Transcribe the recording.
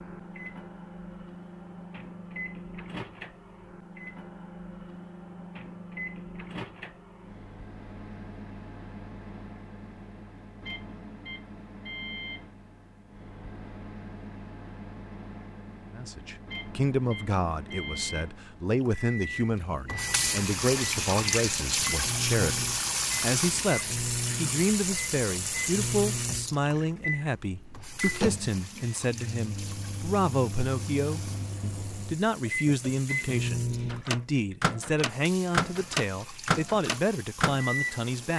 Kingdom of God, it was said, lay within the human heart, and the greatest of all graces was charity. As he slept, he dreamed of his fairy, beautiful, smiling, and happy, who kissed him and said to him, "Bravo, Pinocchio!" Did not refuse the invitation. Indeed, instead of hanging on to the tail, they thought it better to climb on the tunny's back.